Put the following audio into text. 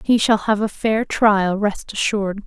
He shall have a fair trial, rest assured.